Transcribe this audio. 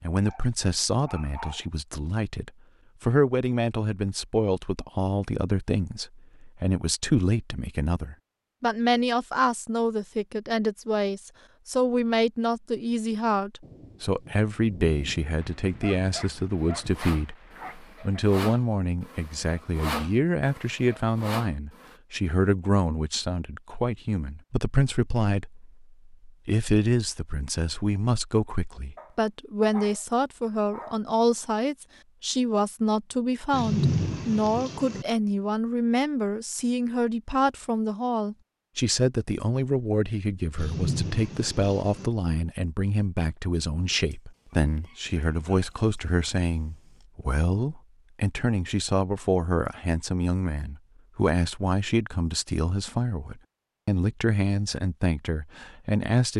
And when the princess saw the mantle, she was delighted, for her wedding mantle had been spoilt with all the other things, and it was too late to make another. But many of us know the thicket and its ways, so we made not the easy hard. So every day she had to take the asses to the woods to feed, until one morning, exactly a year after she had found the lion, she heard a groan which sounded quite human. But the prince replied, "If it is the princess, we must go quickly." But when they sought for her on all sides, she was not to be found, nor could anyone remember seeing her depart from the hall. She said that the only reward he could give her was to take the spell off the lion and bring him back to his own shape. Then she heard a voice close to her saying, "Well?" And turning, she saw before her a handsome young man, who asked why she had come to steal his firewood, and licked her hands and thanked her, and asked